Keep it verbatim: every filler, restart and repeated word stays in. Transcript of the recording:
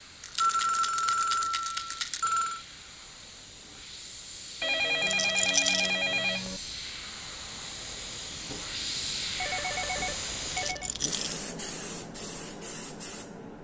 (no speech)